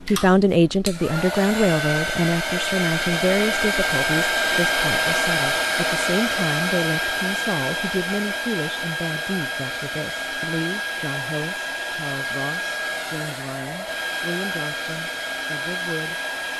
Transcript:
He found an agent of the Underground Railroad, and after surmounting various difficulties, this point was settled. At the same time, they left King Saul, who did many foolish and bad deeds after this. Lee, John Hillis, Charles Ross, James Ryan, William Johnston, Edward Wood,